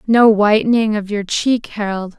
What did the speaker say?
No whitening of your cheek, Harold.